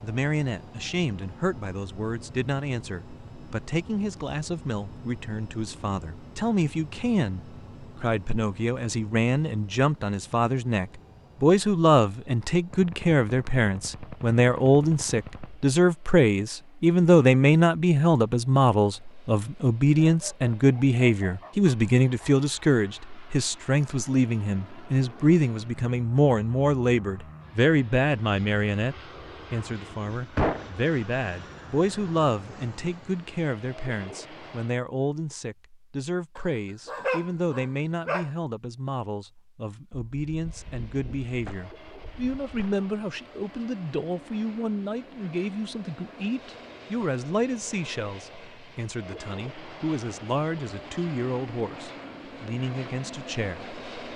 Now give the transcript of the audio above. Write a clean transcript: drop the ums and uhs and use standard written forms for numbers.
The marionette, ashamed and hurt by those words, did not answer, but taking his glass of milk, returned to his father. "Tell me if you can!" cried Pinocchio as he ran and jumped on his father's neck. Boys who love and take good care of their parents when they are old and sick deserve praise, even though they may not be held up as models of obedience and good behavior. He was beginning to feel discouraged. His strength was leaving him, and his breathing was becoming more and more labored. "Very bad, my marionette," answered the farmer. "Very bad. Boys who love and take good care of their parents when they are old and sick deserve praise, even though they may not be held up as models of obedience and good behavior." "Do you not remember how she opened the door for you one night and gave you something to eat?" "You were as light as seashells," answered the tunny, who was as large as a 2-year-old horse, leaning against a chair.